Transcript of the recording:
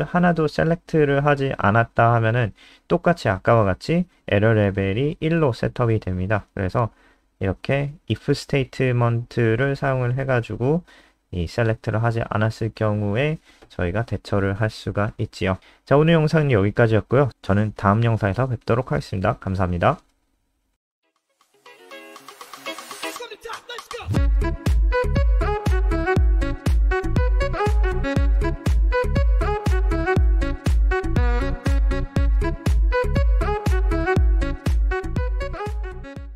하나도 셀렉트를 하지 않았다 하면은 똑같이 아까와 같이 에러 레벨이 1로 셋업이 됩니다. 그래서 이렇게 if 스테이트먼트를 사용을 해가지고 이 셀렉트를 하지 않았을 경우에 저희가 대처를 할 수가 있지요. 자, 오늘 영상은 여기까지였고요. 저는 다음 영상에서 뵙도록 하겠습니다. 감사합니다.